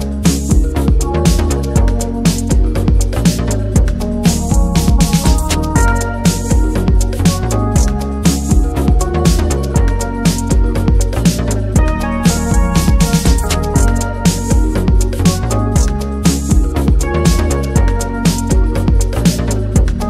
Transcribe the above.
(no speech)